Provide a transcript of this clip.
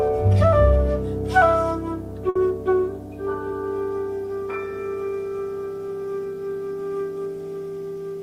(no speech)